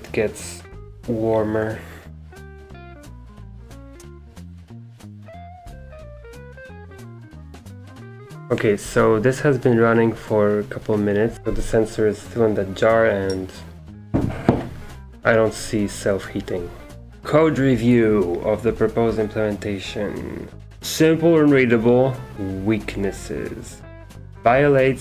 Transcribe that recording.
gets warmer. Okay, so this has been running for a couple of minutes, but the sensor is still in the jar and I don't see self-heating. Code review of the proposed implementation. Simple and readable. Weaknesses. Violates